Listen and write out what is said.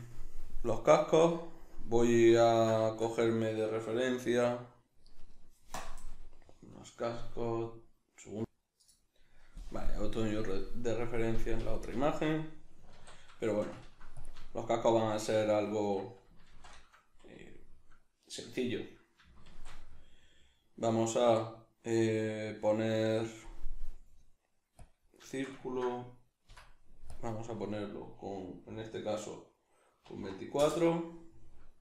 los cascos. Voy a cogerme de referencia unos cascos. Vale, otro de referencia en la otra imagen. Pero bueno, los cascos van a ser algo sencillo. Vamos a poner círculo. Vamos a ponerlo con, en este caso, con 24.